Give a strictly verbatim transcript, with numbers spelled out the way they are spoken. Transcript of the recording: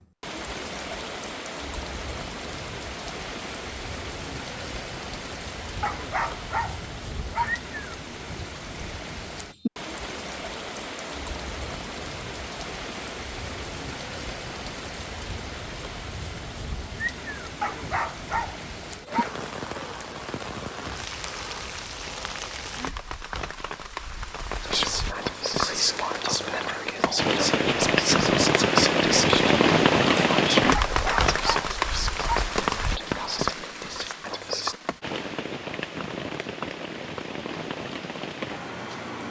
(no speech)